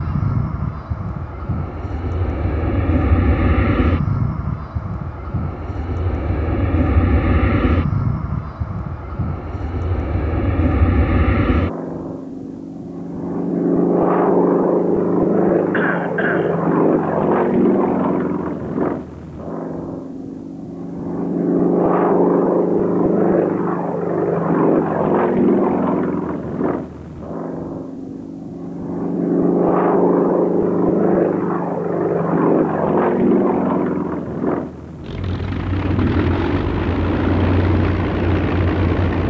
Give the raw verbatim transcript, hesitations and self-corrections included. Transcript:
(no speech)